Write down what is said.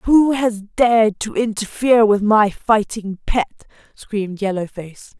"Who has dared to interfere with my fighting pet?" screamed Yellowface.